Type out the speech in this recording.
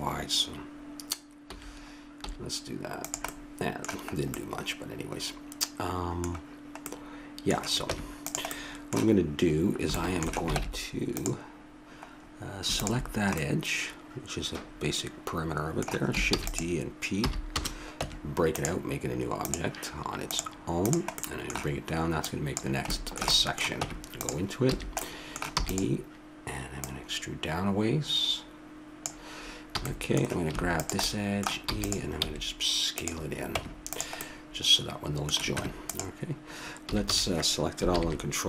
wise. So let's do that. Yeah, didn't do much, but anyways. Yeah, so what I'm going to do is I am going to select that edge, which is a basic perimeter of it there, Shift D and P, break it out, make it a new object on its own, and I bring it down. That's going to make the next section. Go into it, E, and I'm going to extrude down a ways. Okay, I'm going to grab this edge, E, and I'm going to just scale it in, just so that when those join. Okay, let's select it all and Control